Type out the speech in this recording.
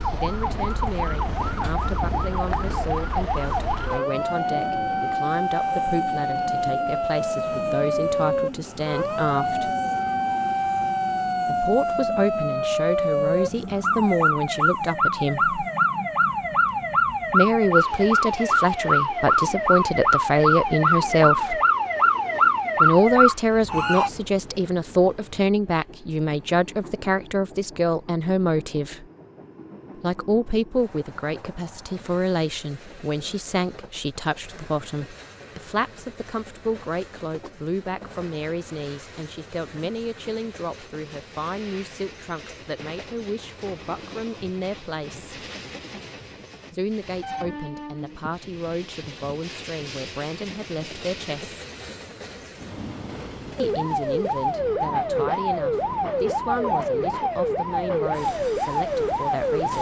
He then returned to Mary, and after buckling on her sword and belt, they went on deck and climbed up the poop ladder to take their places with those entitled to stand aft. The port was open and showed her rosy as the morn when she looked up at him. Mary was pleased at his flattery, but disappointed at the failure in herself. When all those terrors would not suggest even a thought of turning back, you may judge of the character of this girl and her motive. Like all people with a great capacity for elation, when she sank, she touched the bottom. The flaps of the comfortable great cloak blew back from Mary's knees, and she felt many a chilling drop through her fine new silk trunks that made her wish for buckram in their place. Soon the gates opened, and the party rowed to the Bow and String where Brandon had left their chests. Inns in England that are tidy enough, but this one was a little off the main road, selected for that reason.